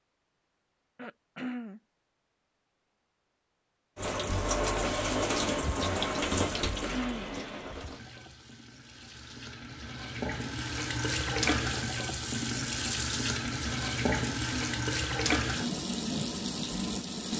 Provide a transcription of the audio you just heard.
(no speech)